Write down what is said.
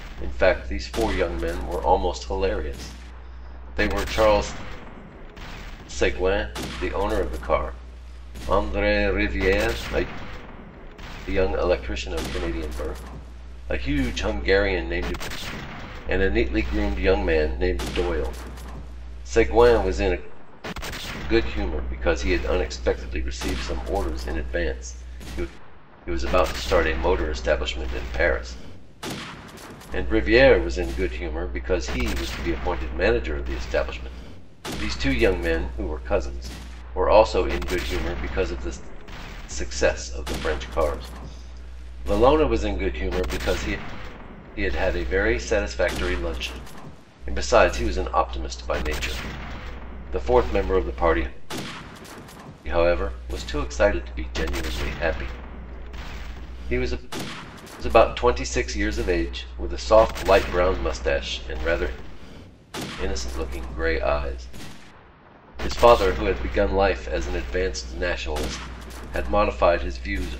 In fact, these 4 young men were almost hilarious. They were Charles Seguin, the owner of the car, André Rivière, the young electrician of Canadian birth, a huge Hungarian named and a neatly groomed young man named Doyle. Seguin was in a good humor because he had unexpectedly received some orders in advance. He was about to start a motor establishment in Paris. And Rivière was in good humor because he was to be appointed manager of the establishment. These 2 young men, who were cousins, were also in good humor because of the success of the French cars. Valona was in good humor because he had had a very satisfactory luncheon, and besides he was an optimist by nature. The 4th member of the party, however, was too excited to be genuinely happy. He was about 26 years of age, with a soft light brown mustache and rather innocent-looking gray eyes. His father, who had begun life as an advanced nationalist, had modified his views